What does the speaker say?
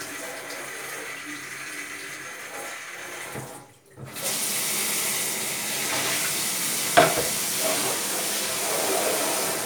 (no speech)